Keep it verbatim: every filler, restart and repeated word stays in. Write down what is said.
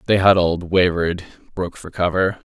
They huddled, wavered, broke for cover.